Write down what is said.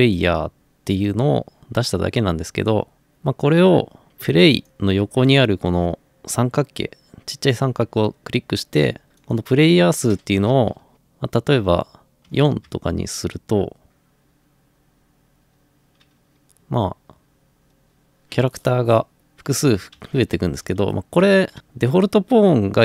レイヤーっていうのを出しただけなんですけど、これをプレイの横にあるこの三角形、ちっちゃい三角をクリックして、このプレイヤー数っていうのを、例えば4とかにすると、キャラクターが複数増えていくんですけど、これデフォルトポーンが